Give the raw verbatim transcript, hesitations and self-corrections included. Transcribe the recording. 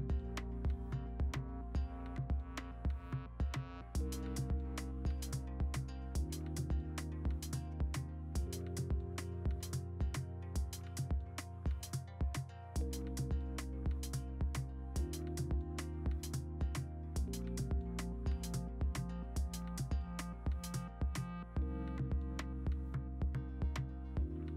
(no speech)